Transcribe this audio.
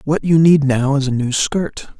What you need now is a new skirt.